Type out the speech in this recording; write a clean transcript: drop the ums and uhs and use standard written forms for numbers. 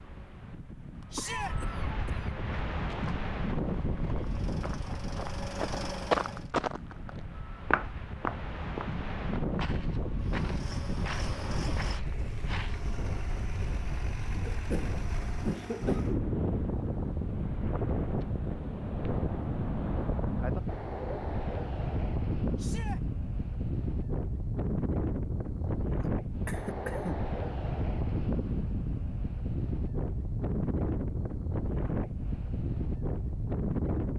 Shit!